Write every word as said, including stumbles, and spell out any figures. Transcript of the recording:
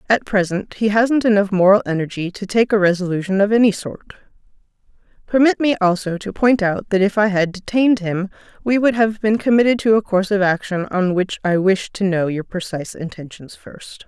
At present, he hasn't enough moral energy to take a resolution of any sort. Permit me also to point out that if I had detained him, we would have been committed to a course of action on which I wish to know your precise intentions first.